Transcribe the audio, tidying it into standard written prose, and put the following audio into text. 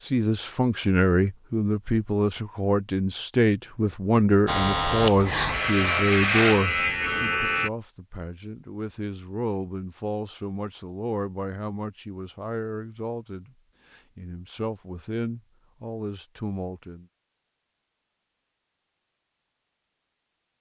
see this functionary, whom the people escort in state with wonder and applause to his very door. He puts off the pageant with his robe and falls so much the lower by how much he was higher exalted. In himself within, all is tumult